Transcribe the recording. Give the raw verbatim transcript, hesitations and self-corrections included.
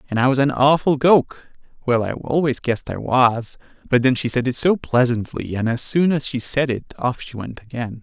and I was an awful gowk. Well, I always guessed I was, but then she said it so pleasantly, and as soon as she said it, off she went again.